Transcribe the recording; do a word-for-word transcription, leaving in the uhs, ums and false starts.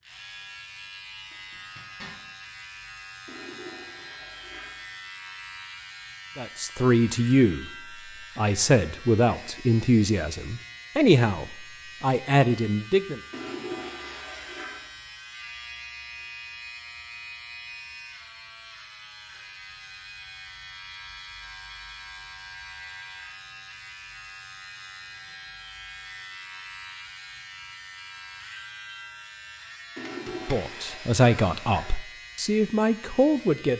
That's three to you, I said without enthusiasm. Anyhow, I added indignantly. As I got up, see if my cold would get